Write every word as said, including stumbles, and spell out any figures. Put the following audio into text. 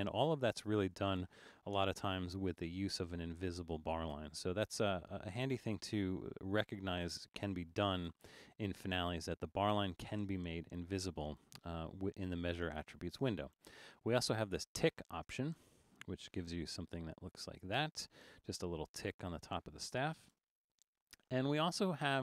And all of that's really done a lot of times with the use of an invisible bar line. So that's a, a handy thing to recognize can be done in Finale, that the bar line can be made invisible uh, in the measure attributes window. We also have this tick option, which gives you something that looks like that, just a little tick on the top of the staff. And we also have